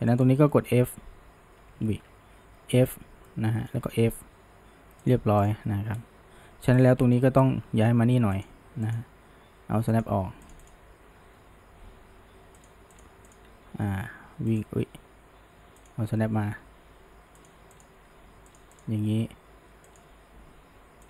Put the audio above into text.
จากนั้นตรงนี้ก็กด F นะฮะแล้วก็ F เรียบร้อยนะครับฉะนั้นแล้วตรงนี้ก็ต้องย้ายมานี่หน่อยนะเอา snap ออกเอา snap มาอย่างนี้